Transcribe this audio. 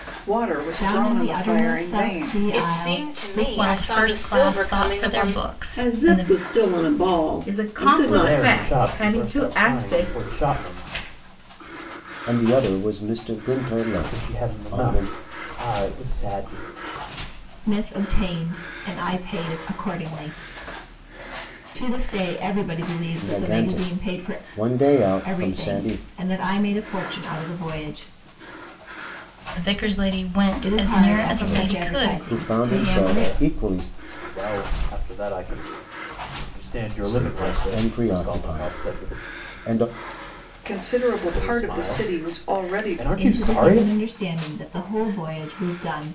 Water was thrown in the firing vein. It seemed to me I saw the silver coming for their books. A zip was still on a ball. Is a complex fact having two aspects. And the other was Mr. Gunter Lund. It was sad. Smith obtained, and I paid it accordingly. To this day, everybody believes that the magazine paid for one day out everything, from Sandy, and that I made a fortune out of the voyage. The vicar's lady went as near as a lady could. Who found himself equally well. After that, I can understand your living and preoccupied. And considerable part of the city was already. And aren't you sorry? Understanding that the whole voyage was done